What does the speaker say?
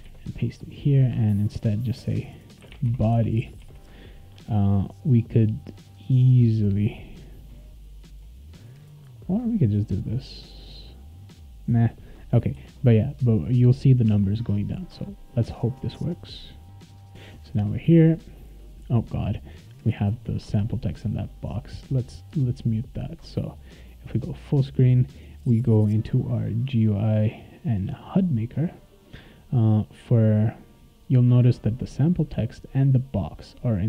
and paste it here, and instead just say body, we could easily, or we could just do this. Nah, okay, but yeah, but you'll see the numbers going down, so let's hope this works. So now we're here. Oh god, we have the sample text in that box. Let's mute that. So if we go full screen, we go into our GUI and HUD maker. You'll notice that the sample text and the box are in